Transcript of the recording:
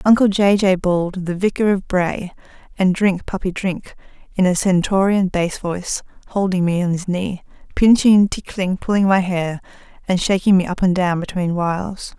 Uncle JJ bawled "The Vicar of Bray" and "Drink, puppy, drink" in a stentorian bass voice, holding me on his knee, pinching, tickling, pulling my hair, and shaking me up and down between whiles.